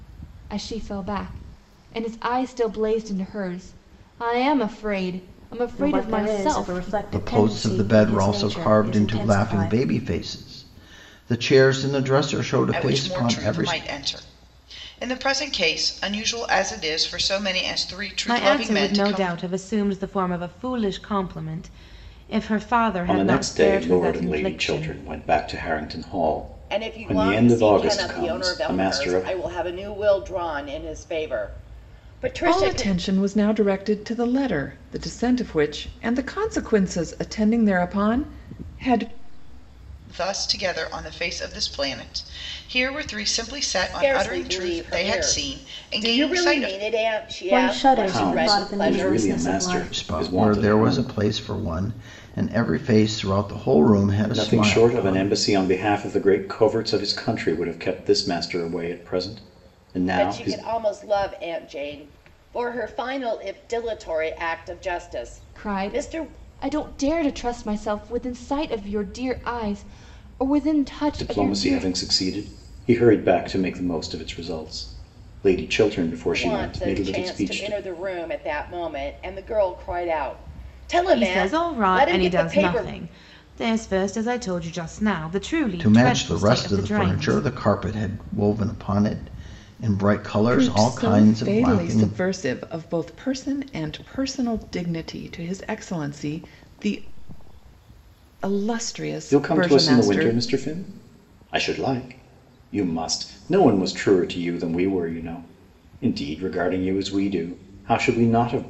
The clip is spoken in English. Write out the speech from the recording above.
as she fell back, and his eyes still blazed into hers. "I am afraid. I'm afraid of myself." The posts of the bed were also carved into laughing baby faces. The chairs in the dresser showed a face upon every might enter. In the present case, unusual as it is for so many as 3 truth-loving men to come... My answer would no doubt have assumed the form of a foolish compliment if her father had not spared her that infliction. On the next day, Lord and Lady Chiltern went back to Harrington Hall. And if you when the end of August comes, a master of... I will have a new will drawn in his favor. Patricia All attention was now directed to the letter, the descent of which, and the consequences attending thereupon, had... Thus together on the face of this planet. Here were 3 simply set on uttering truth they had seen, and gaining sight of... Do you really mean it, Aunt? She asked when she read the pleasures of life. Where there was a place for one, and every face throughout the whole room had a smile. Nothing short of an embassy on behalf of the great coverts of his country would have kept this master away at present. And now... But she could almost love Aunt Jane for her final, if dilatory, act of justice. Cried, "Mr. I don't dare to trust myself within sight of your dear eyes, or within touch of your Diplomacy having succeeded, he hurried back to make the most of its results. Lady Chiltern, before she went, made a little speech to enter the room at that moment, and the girl cried out, "Tell him, He says all right, and he does nothing. There's first, as I told you just now, the truly to match the rest of the furniture, the carpet had woven upon it in bright colors, all kinds of fatally subversive of both person and personal dignity to His Excellency, the illustrious You'll come to us in the winter, Mr. Finn? I should like. You must. No one was truer to you than we were, you know. Indeed, regarding you as we do, how should we not have